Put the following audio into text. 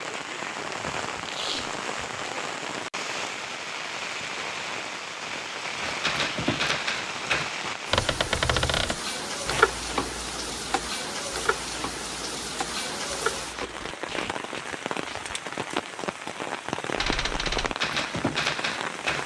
(no speech)